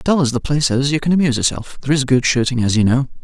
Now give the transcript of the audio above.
Dull as the place is, you can amuse yourself. There is good shooting, as you know.